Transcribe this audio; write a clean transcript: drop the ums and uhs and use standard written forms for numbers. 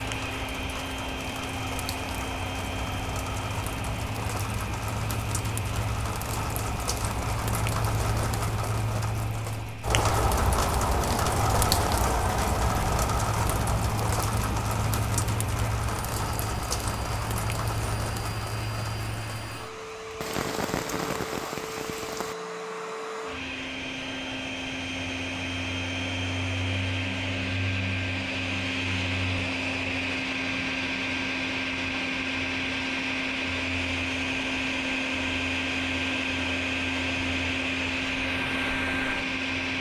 (no speech)